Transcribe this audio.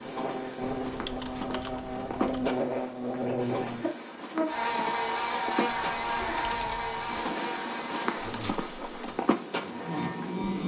(no speech)